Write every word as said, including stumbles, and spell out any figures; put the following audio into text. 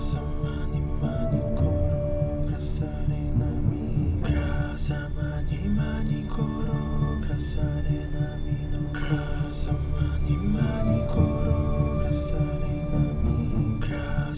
(no speech)